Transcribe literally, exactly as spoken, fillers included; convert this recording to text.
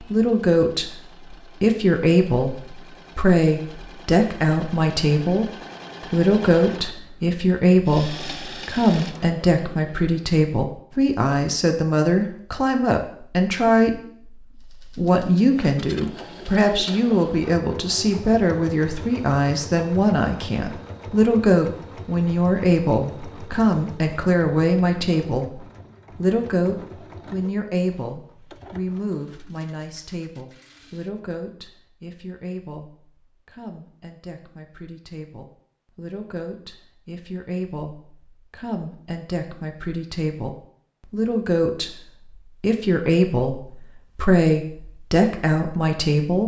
Little goat, if you're able, pray deck out my table. Little goat, if you're able, come and deck my pretty table. Three Eyes, said the mother, climb up and try what you can do. Perhaps you will be able to see better with your three eyes than one eye can. Little goat, when you're able, come and clear away my table. Little goat, when you're able, remove my nice table. Little goat, if you're able, come and deck my pretty table. Little goat, if you're able, come and deck my pretty table. Little goat, if you're able, pray deck out my table.